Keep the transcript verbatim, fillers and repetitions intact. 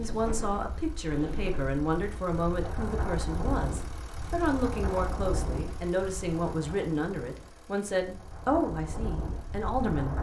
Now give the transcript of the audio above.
One saw a picture in the paper and wondered for a moment who the person was. But on looking more closely and noticing what was written under it, one said, "Oh, I see, an alderman."